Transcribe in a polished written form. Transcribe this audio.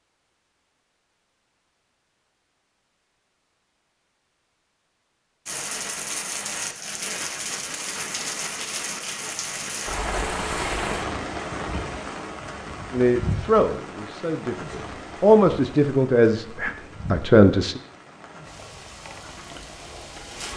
The throw is so difficult, almost as difficult as I turn to see.